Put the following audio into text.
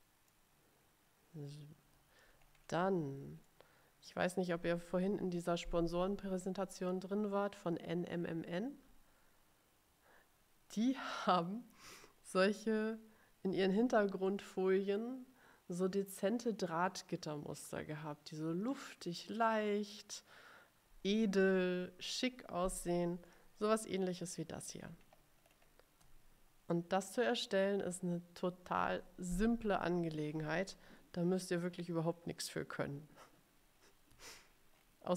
Dann, ich weiß nicht, ob ihr vorhin in dieser Sponsorenpräsentation drin wart von NMMN. Die haben solche in ihren Hintergrundfolien so dezente Drahtgittermuster gehabt, die so luftig, leicht, edel, schick aussehen. Sowas Ähnliches wie das hier. Und das zu erstellen ist eine total simple Angelegenheit. Da müsst ihr wirklich überhaupt nichts für können.